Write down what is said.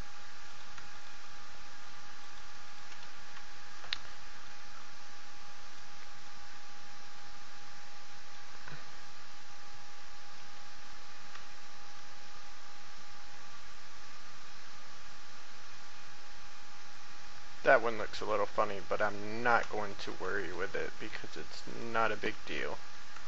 That one looks a little funny, but I'm not going to worry with it because it's not a big deal.